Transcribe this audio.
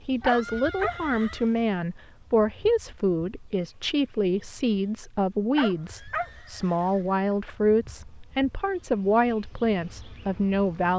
he does little harm to man, for his food is chiefly seeds of weeds, small wild fruits, and parts of wild plants of no value.